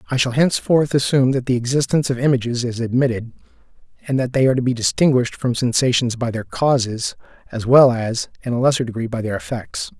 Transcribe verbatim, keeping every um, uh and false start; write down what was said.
I shall henceforth assume that the existence of images is admitted, and that they are to be distinguished from sensations by their causes, as well as, in a lesser degree, by their effects.